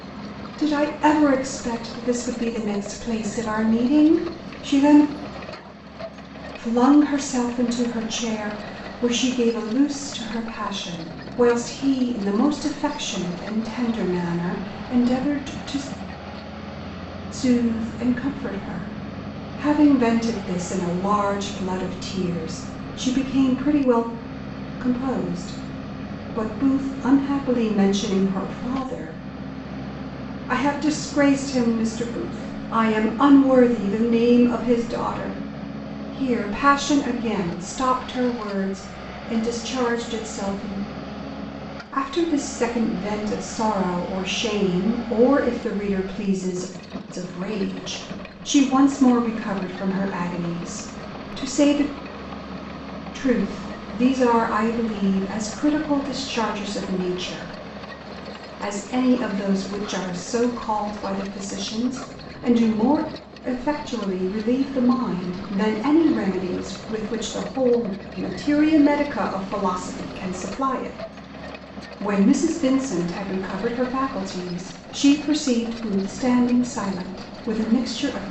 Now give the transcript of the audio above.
Did I ever expect that this would be the next place of our meeting? She then flung herself into her chair, where she gave a loose to her passion, whilst he, in the most affectionate and tender manner, endeavoured to soothe and comfort her. Having vented this in a large flood of tears, she became pretty well composed, but Booth unhappily mentioning her father, "I have disgraced him, Mr. Booth. I am unworthy the name of his daughter." Here passion again stopped her words and discharged itself. After this second vent of sorrow or shame, or, if the reader pleases, of rage, she once more recovered from her agonies. To say the truth, these are, I believe, as critical discharges of nature as any of those which are so called by the physicians, and do more effectually relieve the mind than any remedies with which the whole materia medica of philosophy can supply it. When Mrs. Vincent had recovered her faculties, she perceived Booth standing silent, with a mixture of